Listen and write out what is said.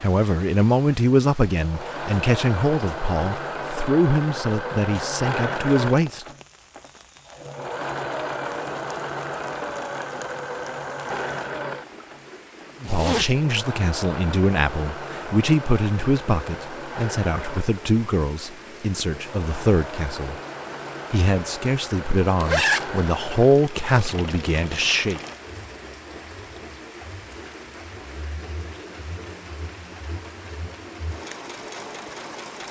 However, in a moment he was up again, and catching hold of Paul, threw him so that he sank up to his waist. Paul changed the castle into an apple, which he put into his pocket, and set out with the 2 girls in search of the 3rd castle. He had scarcely put it on when the whole castle began to shake.